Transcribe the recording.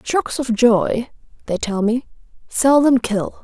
Shocks of joy, they tell me, seldom kill.